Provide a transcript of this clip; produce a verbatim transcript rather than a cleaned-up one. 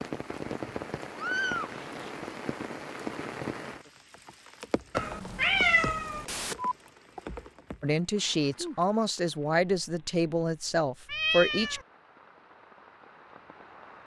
Into sheets almost as wide as the table itself for each